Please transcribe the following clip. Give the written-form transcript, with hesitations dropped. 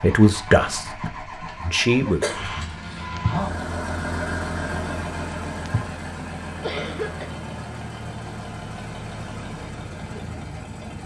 It was dusk, and she moved.